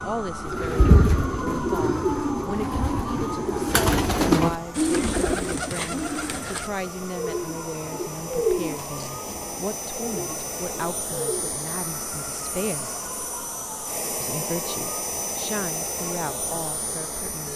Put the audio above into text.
All this is very good. When it comes either to themselves or their wives, their friends, surprising them at unawares and unprepared there, what torment, what outcries, what madness and despair! And virtue shines throughout all her prettiness.